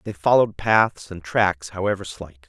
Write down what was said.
They followed paths and tracks, however slight.